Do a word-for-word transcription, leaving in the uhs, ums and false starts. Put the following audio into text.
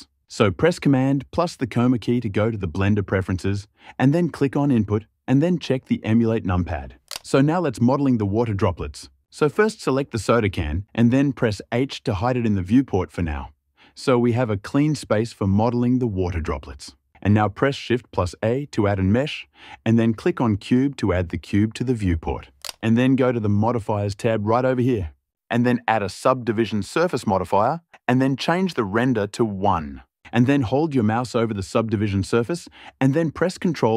So press Command plus the Coma key to go to the Blender Preferences, and then click on Input, and then check the Emulate Numpad. So now let's modeling the water droplets. So first select the soda can, and then press H to hide it in the viewport for now. So we have a clean space for modeling the water droplets. And now press Shift plus A to add a mesh, and then click on Cube to add the cube to the viewport. And then go to the Modifiers tab right over here. And then add a Subdivision Surface modifier, and then change the render to one. And then hold your mouse over the subdivision surface, and then press Control